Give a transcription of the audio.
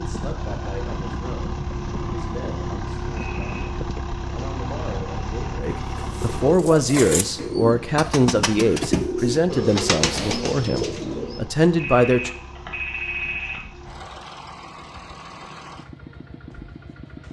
slept that night on his room, his bed and on the morrow at daybreak, the 4 wazirs, or captains of the apes, presented themselves before him, attended by their